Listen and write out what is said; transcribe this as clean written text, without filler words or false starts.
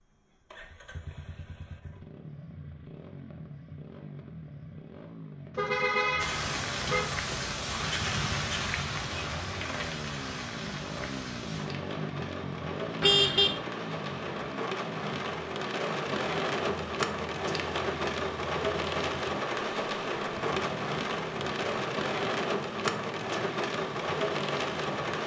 (no speech)